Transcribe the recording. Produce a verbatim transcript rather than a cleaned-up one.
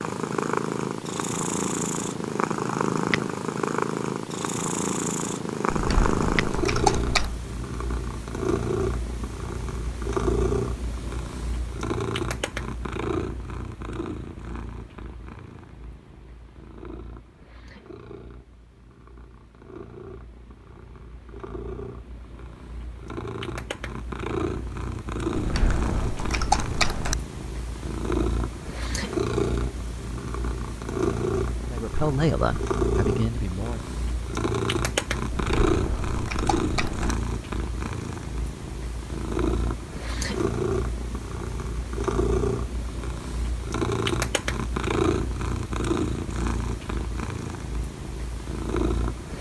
Repel Layla, I began to be more...